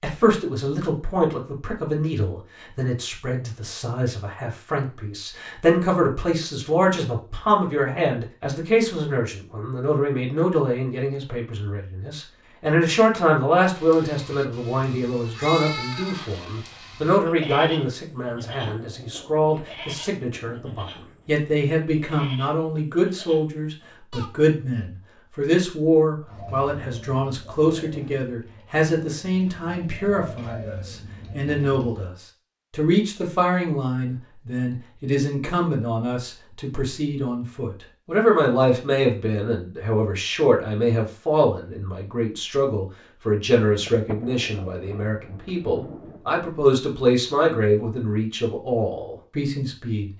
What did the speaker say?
At first it was a little point like the prick of a needle, then it spread to the size of a half-franc piece, then covered a place as large as the palm of your hand. As the case was an urgent one, the notary made no delay in getting his papers in readiness, and in a short time the last will and testament of the wine dealer was drawn up in due form, the notary guiding the sick man's hand as he scrawled his signature at the bottom. Yet they had become not only good soldiers, but good men, for this war, while it has drawn us closer together, has at the same time purified us and ennobled us. To reach the firing line, then, it is incumbent on us to proceed on foot. Whatever my life may have been, and however short I may have fallen in my great struggle for a generous recognition by the American people, I propose to place my grave within reach of all. Increasing speed.